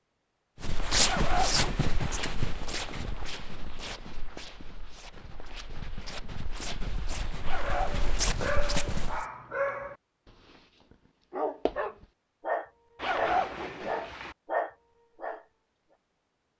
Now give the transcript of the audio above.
(no speech)